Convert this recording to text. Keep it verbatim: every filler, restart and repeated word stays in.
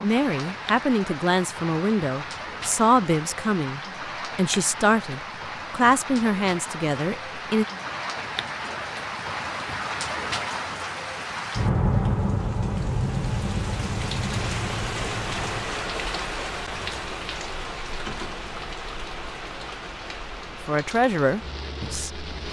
Mary, happening to glance from a window, saw Bibbs coming, and she started, clasping her hands together in a for a treasurer.